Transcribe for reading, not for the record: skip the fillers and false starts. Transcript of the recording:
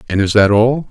And is that all?